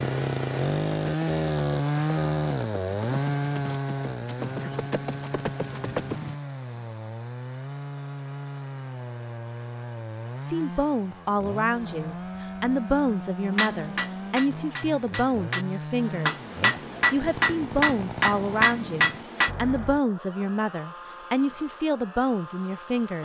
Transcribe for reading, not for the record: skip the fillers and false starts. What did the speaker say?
Seen bones all around you, and the bones of your mother, and you can feel the bones in your fingers. You have seen bones all around you, and the bones of your mother, and you can feel the bones in your fingers.